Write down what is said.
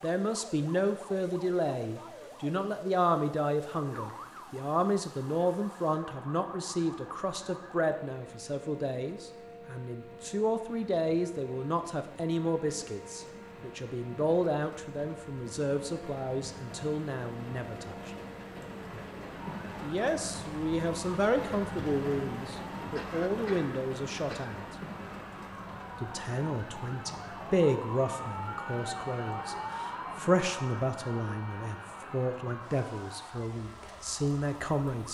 There must be no further delay. Do not let the army die of hunger. The armies of the Northern Front have not received a crust of bread now for several days, and in 2 or 3 days they will not have any more biscuits, which are being doled out to them from reserve supplies until now never touched. Yes, we have some very comfortable rooms, but all the windows are shot out. The 10 or 20 big rough men in coarse clothes, fresh from the battle line where they had fought like devils for a week, seeing their comrades